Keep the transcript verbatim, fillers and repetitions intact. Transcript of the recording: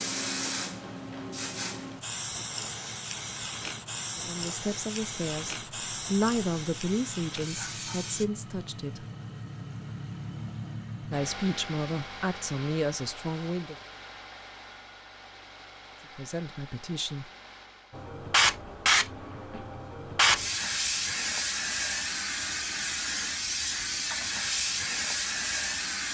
On the steps of the stairs, neither of the police agents had since touched it. Thy speech, mother, acts on me as a strong wind to present my petition.